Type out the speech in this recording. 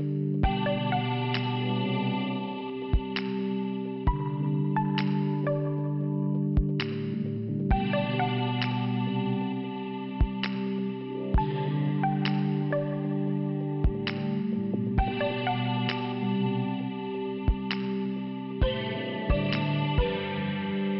(no speech)